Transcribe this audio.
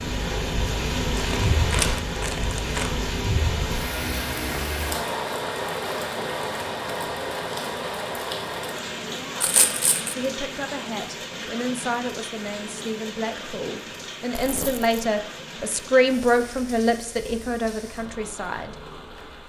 He had picked up a hat, and inside it was the name Stephen Blackpool. An instant later, a scream broke from her lips that echoed over the countryside.